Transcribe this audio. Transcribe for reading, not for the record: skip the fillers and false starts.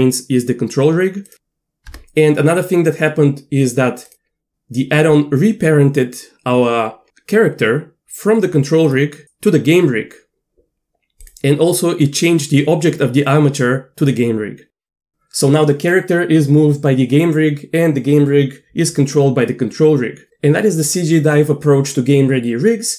is the control rig. And another thing that happened is that the add-on reparented our character from the control rig to the game rig. And also it changed the object of the armature to the game rig. So now the character is moved by the game rig and the game rig is controlled by the control rig. And that is the CG Dive approach to game ready rigs.